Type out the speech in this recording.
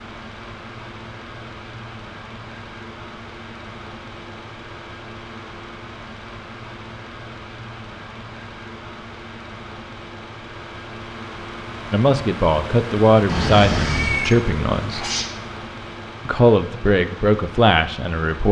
A musket ball cut the water beside them, chirping noise. The hull of the brig broke a flash and a report.